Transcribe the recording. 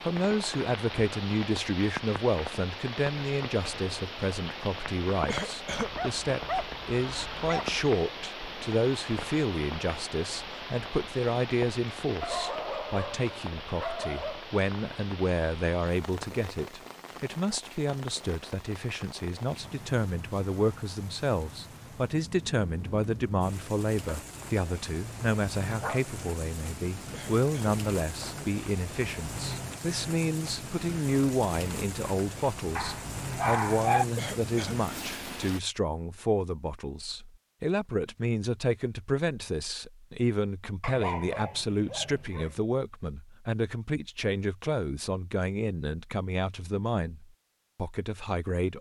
From those who advocate a new distribution of wealth and condemn the injustice of present property rights, the step is quite short to those who feel the injustice and put their ideas in force by taking property when and where they are able to get it. It must be understood that efficiency is not determined by the workers themselves, but is determined by the demand for labour. The other two, no matter how capable they may be, will nonetheless be inefficient. This means putting new wine into old bottles, and wine that is much too strong for the bottles. Elaborate means are taken to prevent this, even compelling the absolute stripping of the workmen, and a complete change of clothes on going in and coming out of the mine. Pocket of high-grade